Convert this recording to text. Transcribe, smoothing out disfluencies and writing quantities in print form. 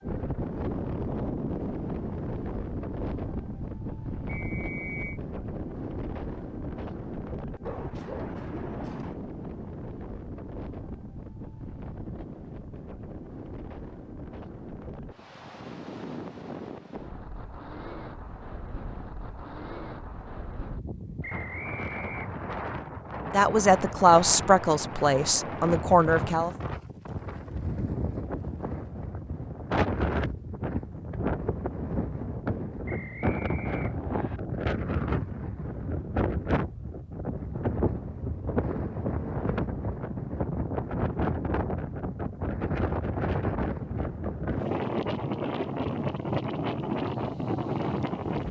That was at the Klaus Spreckels place on the corner of California.